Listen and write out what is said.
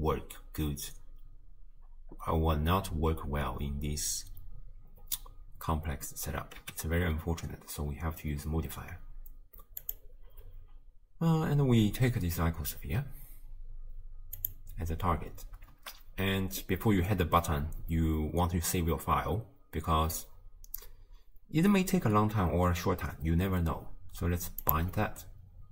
work good or not work well in this complex setup. It's very unfortunate, so we have to use modifier. And we take this icosphere as a target. And before you hit the button, you want to save your file, because it may take a long time or a short time, you never know. So let's bind that.